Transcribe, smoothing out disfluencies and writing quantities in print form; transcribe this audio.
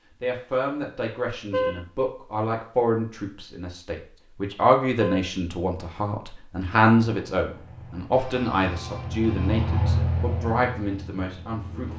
They affirm that digressions in a book are like foreign troops in a state, which argue the nation to want a heart and hands of its own, and often either subdue the natives or drive them into the most unfruitful